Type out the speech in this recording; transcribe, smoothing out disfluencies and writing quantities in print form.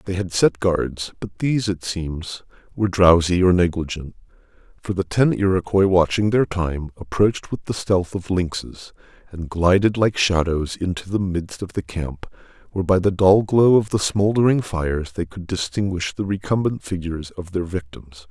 They had set guards, but these, it seems, were drowsy or negligent, for the 10 Iroquois watching their time approached with the stealth of lynxes, and glided like shadows into the midst of the camp, where by the dull glow of the smoldering fires they could distinguish the recumbent figures of their victims.